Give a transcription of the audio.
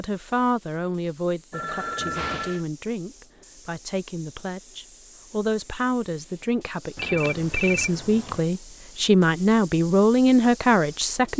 But her father only avoided the clutches of the demon drink by taking the pledge. All those powders the drink habit cured in Pearson's Weekly, she might now be rolling in her carriage 2nd